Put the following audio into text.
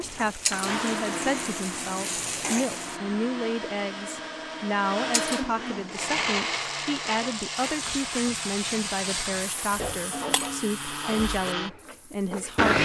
Half-crown, he had said to himself, milk and new-laid eggs. Now, as he pocketed the second, he added the other 2 things mentioned by the parish doctor, soup and jelly, and his heart